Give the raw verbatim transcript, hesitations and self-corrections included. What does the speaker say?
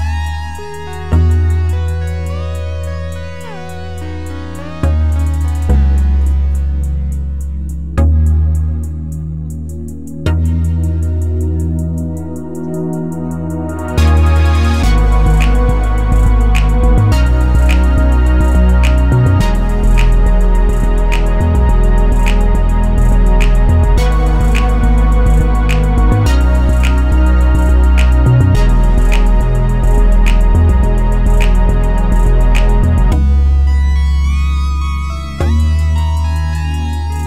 (no speech)